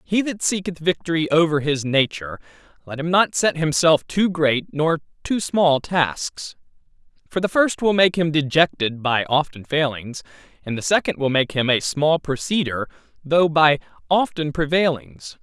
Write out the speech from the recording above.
He that seeketh victory over his nature, let him not set himself too great nor too small tasks. For the first will make him dejected by often failings, and the second will make him a small proceeder, though by often prevailings.